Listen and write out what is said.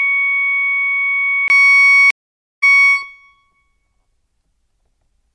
(no speech)